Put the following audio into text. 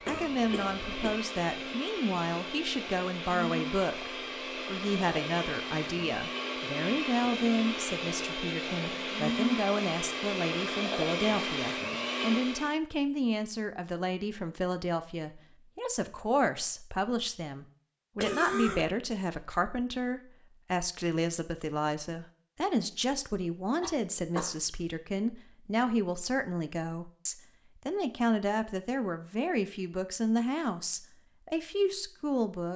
Agamemnon proposed that, meanwhile, he should go and borrow a book, for he had another idea. "Very well, then," said Mr. Peterkin, "let them go and ask the lady from Philadelphia." And in time came the answer of the lady from Philadelphia. "Yes, of course. Publish them." "Would it not be better to have a carpenter?" asked Elizabeth Eliza. "That is just what he wanted," said Mrs. Peterkin. "Now he will certainly go." Then they counted up that there were very few books in the house. A few school books.